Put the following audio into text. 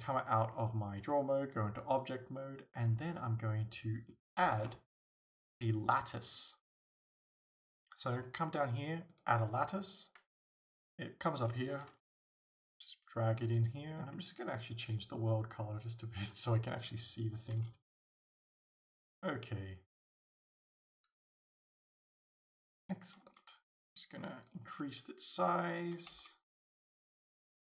come out of my draw mode, go into object mode, and then I'm going to add a lattice. So come down here, add a lattice. It comes up here. Just drag it in here. And I'm just going to actually change the world color just a bit so I can actually see the thing. Okay. Excellent. Just going to increase its size.